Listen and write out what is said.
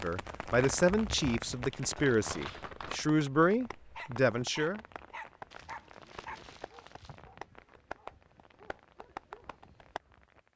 after by the 7 chiefs of the conspiracy: Shrewsbury, Devonshire,